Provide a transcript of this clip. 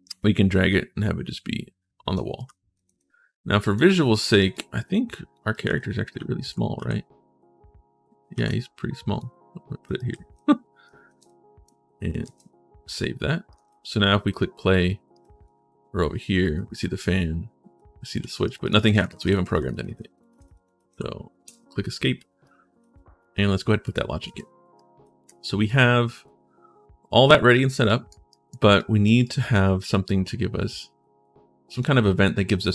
we can drag it and have it just be on the wall. Now for visual sake, I think our character is actually really small, right? Yeah, he's pretty small. I'm gonna put it here. And save that. So now if we click play, we're over here, we see the fan, we see the switch, but nothing happens. We haven't programmed anything. So click escape, and let's go ahead and put that logic in. So we have all that ready and set up, but we need to have something to give us some kind of event that gives us